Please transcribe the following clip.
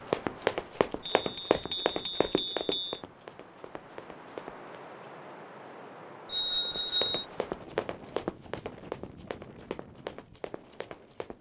(no speech)